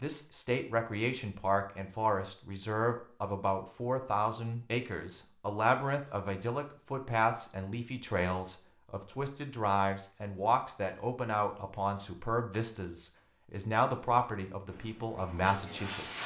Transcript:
This state recreation park and forest reserve of about 4,000 acres, a labyrinth of idyllic footpaths and leafy trails, of twisted drives and walks that open out upon superb vistas, is now the property of the people of Massachusetts.